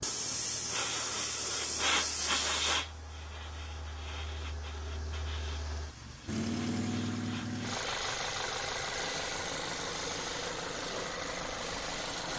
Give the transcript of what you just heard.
(no speech)